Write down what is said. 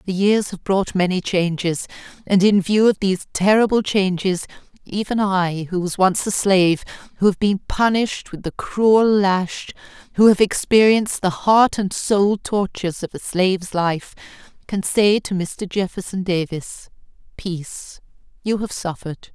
The years have brought many changes, and in view of these terrible changes, even I, who was once a slave, who have been punished with the cruel lash, who have experienced the heart and soul tortures of a slave's life, can say to Mr. Jefferson Davis, "Peace, you have suffered.